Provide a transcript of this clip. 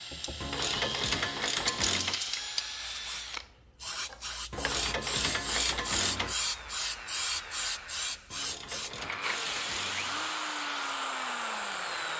(no speech)